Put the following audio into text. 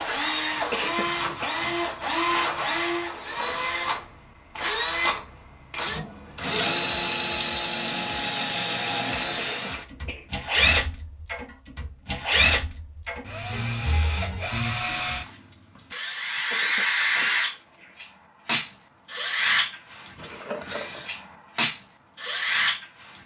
(no speech)